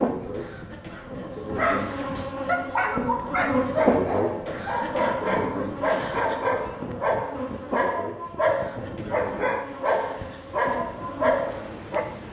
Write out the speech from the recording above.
Okay. Absolutely. Okay. Absolutely. Okay.